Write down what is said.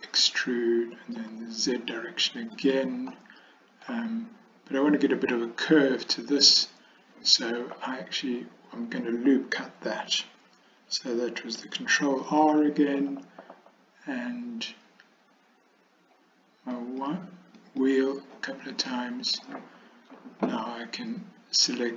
extrude, and then the Z direction again, but I want to get a bit of a curve to this, so I'm going to loop cut that. So that was the Control R again, and my wheel a couple of times. Now I can select